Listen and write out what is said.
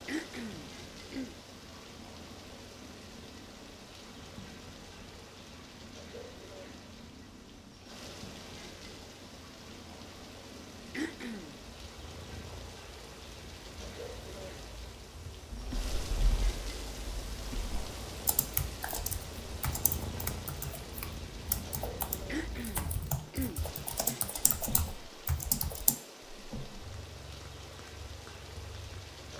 (no speech)